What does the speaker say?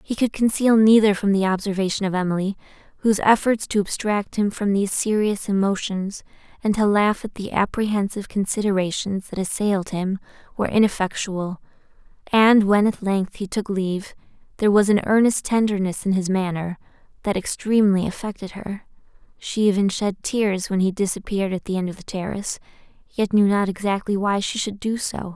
He could conceal neither from the observation of Emily, whose efforts to abstract him from these serious emotions and to laugh at the apprehensive considerations that assailed him were ineffectual, and when at length he took leave, there was an earnest tenderness in his manner that extremely affected her. She even shed tears when he disappeared at the end of the terrace, yet knew not exactly why she should do so.